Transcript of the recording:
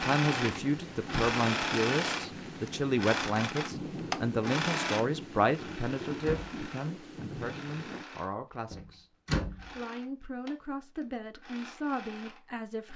Time has refuted the purblind purists, the chilly wet blankets, and the Lincoln stories, bright, penetrative, piquant, and pertinent, are our classics. Lying prone across the bed and sobbing as if